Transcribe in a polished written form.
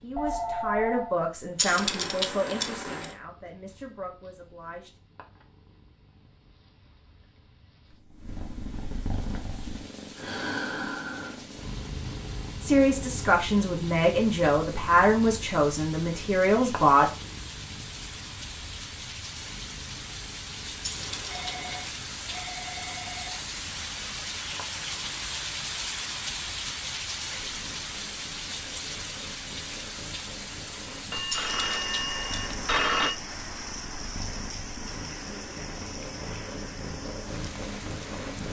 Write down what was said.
He was tired of books and found people so interesting now that Mr. Brooke was obliged serious discussions with Meg and Joe. The pattern was chosen, the materials bought,